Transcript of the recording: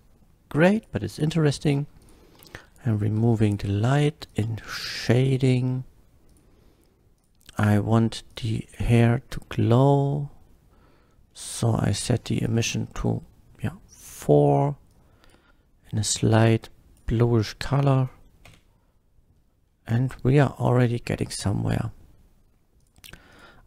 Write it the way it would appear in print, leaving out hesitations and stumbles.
great, but it's interesting. I'm removing the light in shading. I want the hair to glow, so I set the emission to 4 in a slight bluish color, and we are already getting somewhere.